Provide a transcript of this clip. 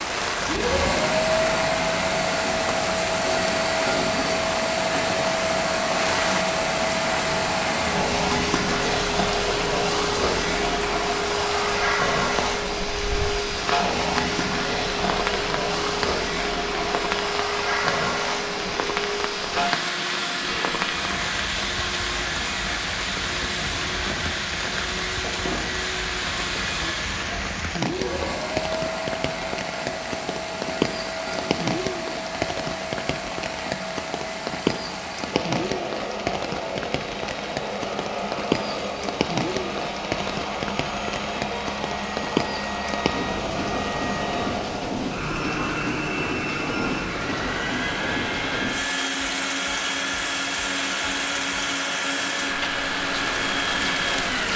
(no speech)